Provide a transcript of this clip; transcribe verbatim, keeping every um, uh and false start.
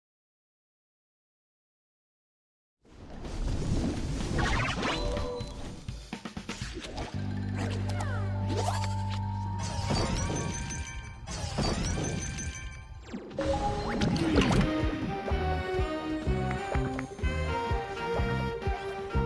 (no speech)